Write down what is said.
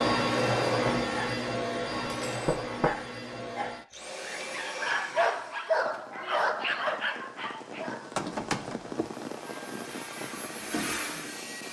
(no speech)